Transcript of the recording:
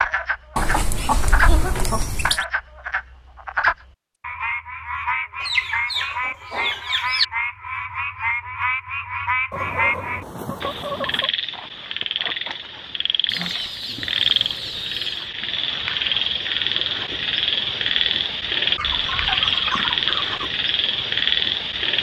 (no speech)